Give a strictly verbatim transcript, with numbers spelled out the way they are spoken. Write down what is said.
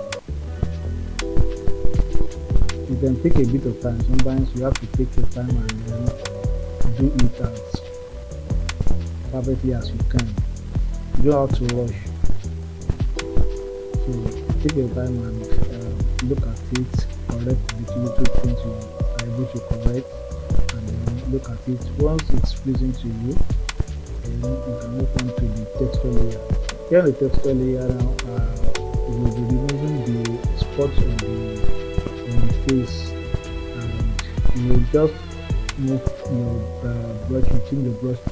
You can take a bit of time. Sometimes you have to take your time and then do it as perfectly as you can. You don't have to rush. So take your time and uh, look at it, correct the little things you are able to correct, and then look at it. Once it's pleasing to you, then you can move on to the texture layer. Here on the texture layer now, uh, we will be removing the spots on the on the face, and you will just move your uh, brush, you change the brush